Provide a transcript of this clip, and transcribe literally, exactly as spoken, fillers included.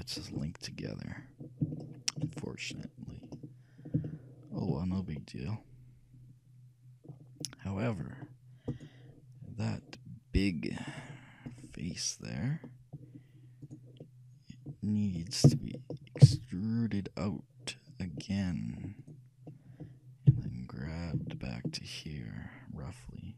Let's just link together. Unfortunately. Oh well, no big deal. However, that big face there needs to be extruded out again and then grabbed back to here roughly.